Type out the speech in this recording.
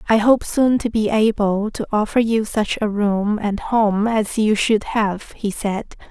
I hope soon to be able to offer you such a room and home as you should have, he said.